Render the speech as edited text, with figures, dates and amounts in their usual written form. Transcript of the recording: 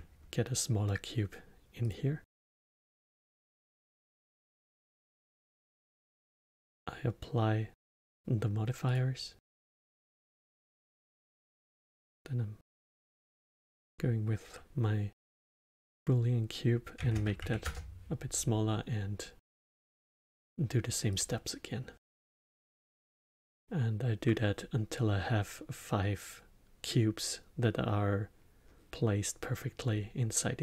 get a smaller cube in here. I apply the modifiers. Then I'm going with my Boolean cube and make that a bit smaller and do the same steps again. And I do that until I have 5 cubes that are placed perfectly inside